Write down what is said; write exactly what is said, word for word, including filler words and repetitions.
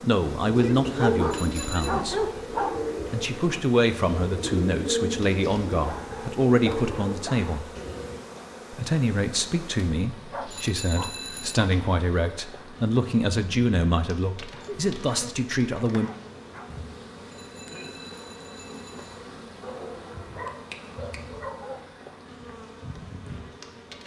No, I will not have your twenty pounds. And she pushed away from her the two notes which Lady Ongar had already put upon the table. At any rate, speak to me, she said, standing quite erect, and looking as a Juno might have looked. Is it thus that you treat other women?